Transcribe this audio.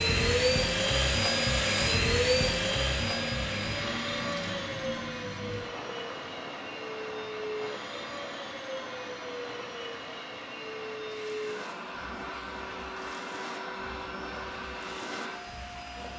(no speech)